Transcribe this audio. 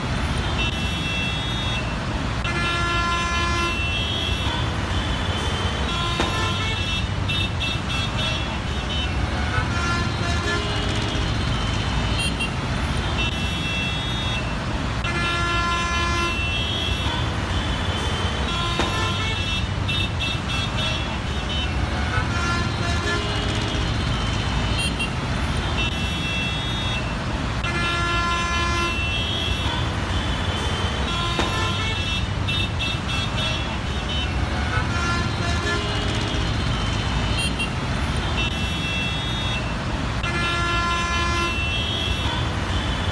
(no speech)